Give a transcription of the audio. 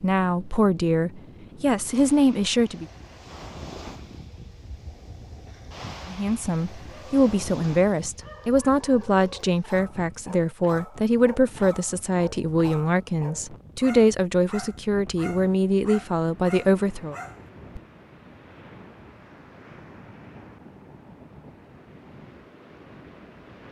Now, poor dear. Yes, his name is sure to be handsome. He will be so embarrassed. It was not to oblige Jane Fairfax, therefore, that he would prefer the society of William Larkins. 2 days of joyful security were immediately followed by the overthrow